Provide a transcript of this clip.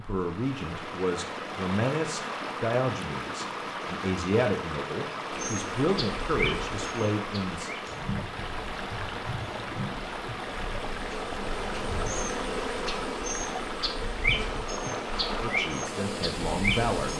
her regent was Hermanus Diogenes, an Asiatic noble whose brilliant courage displayed in virtues than headlong valor.